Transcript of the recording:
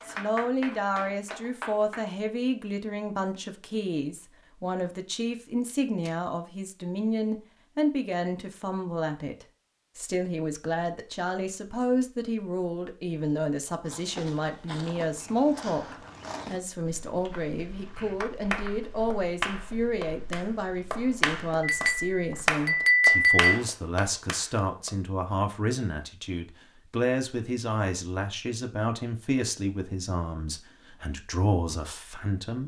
Slowly Darius drew forth a heavy, glittering bunch of keys, one of the chief insignia of his dominion, and began to fumble at it. Still he was glad that Charlie supposed that he ruled, even though the supposition might be mere small talk. As for Mr. Orgreave, he could and did always infuriate them by refusing to answer seriously. As he falls, the Lascar starts into a half-risen attitude, glares with his eyes, lashes about him fiercely with his arms, and draws a phantom